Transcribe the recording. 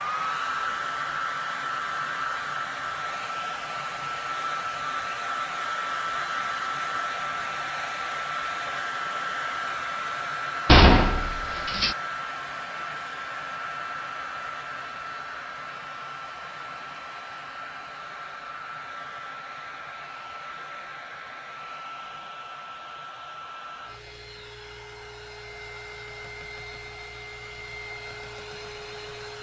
(no speech)